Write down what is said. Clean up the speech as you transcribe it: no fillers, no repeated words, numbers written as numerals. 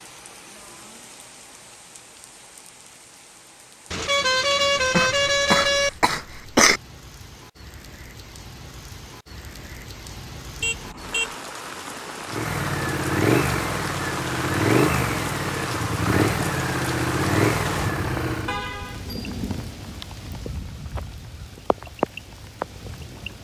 (no speech)